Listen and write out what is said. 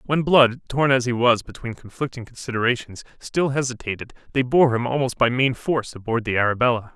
When Blood, torn as he was between conflicting considerations, still hesitated, they bore him almost by main force aboard the Arabella.